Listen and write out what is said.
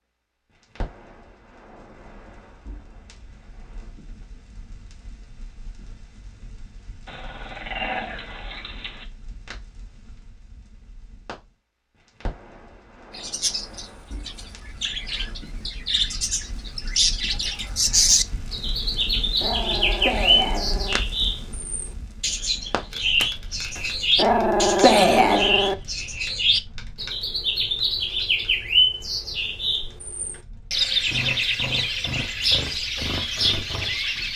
(no speech)